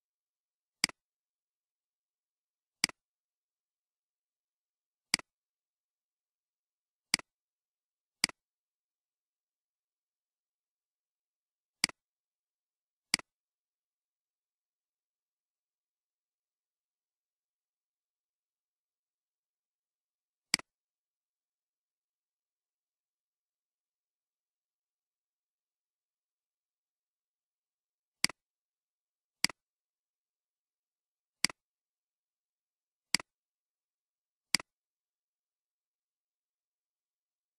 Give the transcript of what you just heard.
(no speech)